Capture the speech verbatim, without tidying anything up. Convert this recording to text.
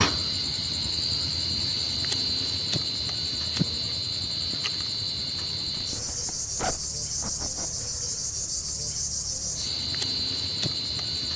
(no speech)